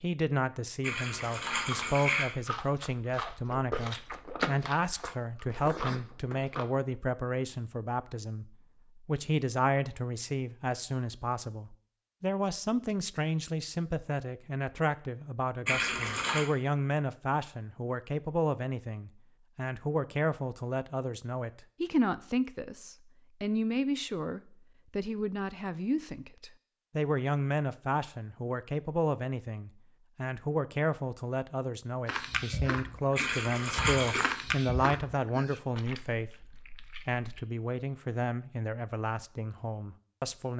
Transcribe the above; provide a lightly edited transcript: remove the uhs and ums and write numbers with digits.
He did not deceive himself. He spoke of his approaching death to Monica, and asked her to help him to make a worthy preparation for baptism, which he desired to receive as soon as possible. There was something strangely sympathetic and attractive about Augustine. They were young men of fashion, who were capable of anything, and who were careful to let others know it. He cannot think this, and you may be sure that he would not have you think it. They were young men of fashion, who were capable of anything, and who were careful to let others know it. He seemed close to them still in the light of that wonderful new faith, and to be waiting for them in their everlasting home.